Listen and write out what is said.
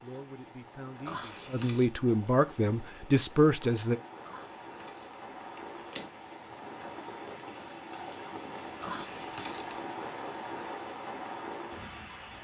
Nor would it be found easy suddenly to embark them, dispersed as they